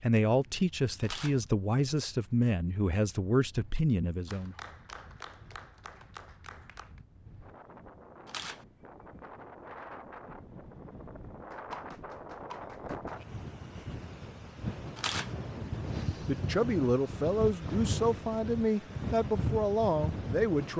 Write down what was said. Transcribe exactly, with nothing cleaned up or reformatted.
and they all teach us that he is the wisest of men who has the worst opinion of his own heart. The chubby little fellows grew so fond of me that before long they would try